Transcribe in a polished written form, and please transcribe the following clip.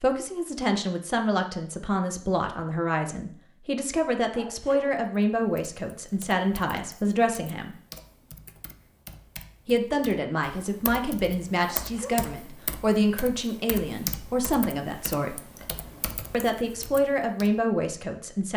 Focusing his attention with some reluctance upon this blot on the horizon, he discovered that the exploiter of rainbow waistcoats and satin ties was addressing him. He had thundered at Mike as if Mike had been His Majesty's government, or the encroaching alien, or something of that sort. But that the exploiter of rainbow waistcoats and